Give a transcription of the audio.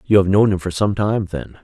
You have known him for some time, then?